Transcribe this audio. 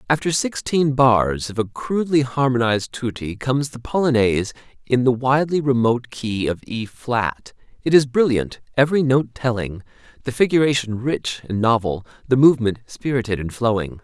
After 16 bars of a crudely harmonized tutti comes the Polonaise in the widely remote key of E-flat. It is brilliant, every note telling, the figuration rich and novel, the movement spirited and flowing.